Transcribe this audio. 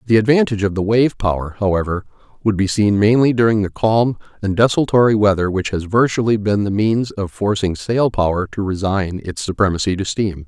The advantage of the wave power, however, would be seen mainly during the calm and desultory weather which has virtually been the means of forcing sail power to resign its supremacy to steam.